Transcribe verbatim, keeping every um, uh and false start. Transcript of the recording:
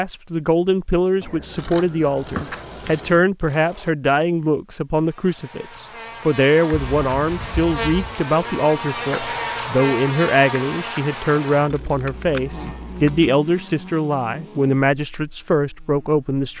grasped the golden pillars which supported the altar, had turned perhaps her dying looks upon the crucifix, for there with one arm still wreathed about the altar foot, though in her agony she had turned round upon her face, did the elder sister lie when the magistrates first broke open the